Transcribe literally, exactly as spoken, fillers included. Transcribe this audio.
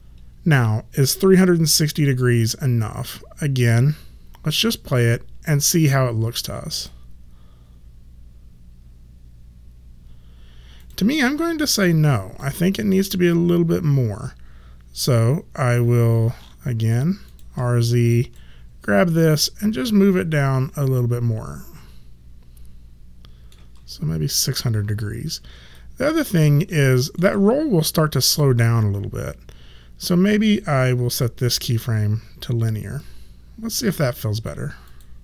Now, is three hundred sixty degrees enough? Again, let's just play it and see how it looks to us. To me, I'm going to say no. I think it needs to be a little bit more. So I will, again, R Z, grab this and just move it down a little bit more. So maybe six hundred degrees. The other thing is that roll will start to slow down a little bit. So maybe I will set this keyframe to linear. Let's see if that feels better.